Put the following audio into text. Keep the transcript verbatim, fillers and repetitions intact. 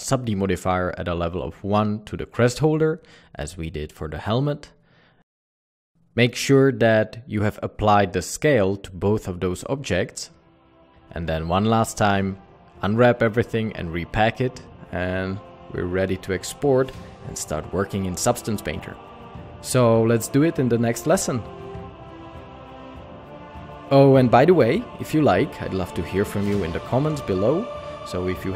sub-demodifier at a level of one to the crest holder, as we did for the helmet. Make sure that you have applied the scale to both of those objects. And then one last time, unwrap everything and repack it. And we're ready to export and start working in Substance Painter. So let's do it in the next lesson. Oh, and by the way, if you like, I'd love to hear from you in the comments below. So if you